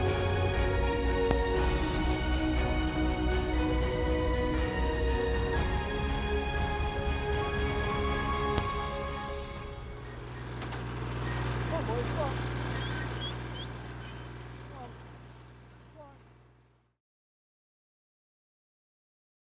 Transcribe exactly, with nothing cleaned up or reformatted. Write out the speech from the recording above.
(no speech)